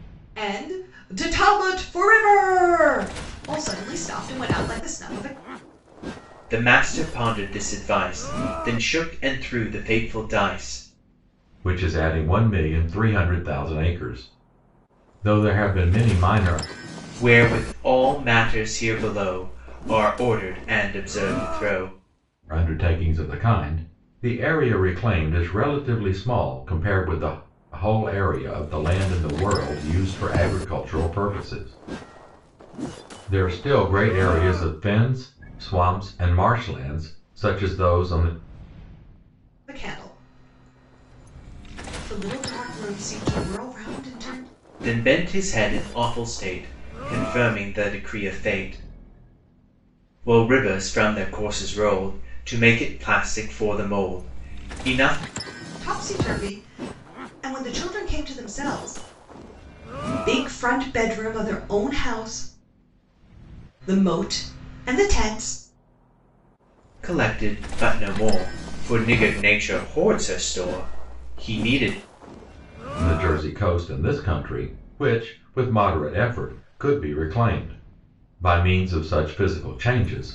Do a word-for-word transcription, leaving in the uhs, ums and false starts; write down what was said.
And to Talbot forever! All suddenly stopped and went out like the snap of a... The master pondered this advice, then shook and threw the fateful dice. Which is adding one million three hundred thousand acres. Though there have been many minor... Wherewith all matters here below are ordered and observed to throw. Undertakings of the kind, the area reclaimed is relatively small compared with the whole area of the land in the world used for agricultural purposes. There are still great areas of fens, swamps, and marshlands, such as those on the... The candle. The little dark room seemed to whirl round and turn... Then bent his head in awful state, confirming the decree of fate. While rivers from their courses rolled, to make it plastic for the mold. Enough... Topsy-turvy, and when the children came to themselves, big front bedroom of their own house, the moat, and the tents, collected, but no more, for niggard nature hoards her store. He needed the Jersey coast in this country, which, with moderate effort, could be reclaimed. By means of such physical changes,